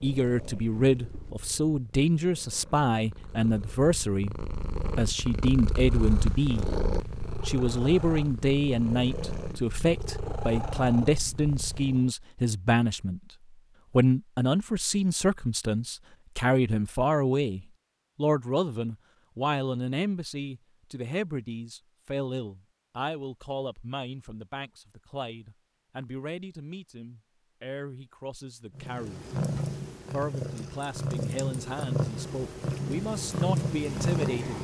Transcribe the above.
eager to be rid of so dangerous a spy and adversary as she deemed Edwin to be, she was labouring day and night to effect by clandestine schemes his banishment. When an unforeseen circumstance carried him far away, Lord Ruthven, while on an embassy to the Hebrides, fell ill. I will call up mine from the banks of the Clyde, and be ready to meet him ere he crosses the Carrow. Fervently clasping Helen's hand, he spoke. We must not be intimidated